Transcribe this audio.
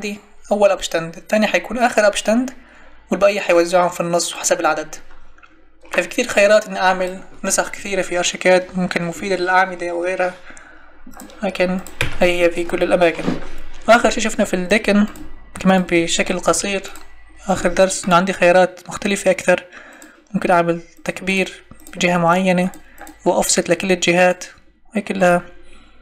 دي اول ابشتند، التاني هيكون اخر ابشتند، والباقي هيوزعهم في النص حسب العدد. ففي كتير خيارات اني اعمل نسخ كثيرة في ارشيكاد ممكن مفيدة للأعمدة وغيرها، لكن هي في كل الاماكن. اخر شي شفنا في الدكن كمان بشكل قصير اخر درس انه عندي خيارات مختلفة اكثر، ممكن اعمل تكبير بجهة معينة واوفست لكل الجهات، هي كلها